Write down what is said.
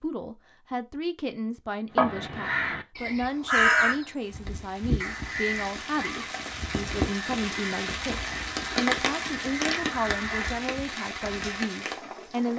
poodle had 3 kittens by an English cat, but none showed any trace of the Siamese, being all tabbies (this was in 1796), and the cats in England and Holland were generally attacked by the disease, and in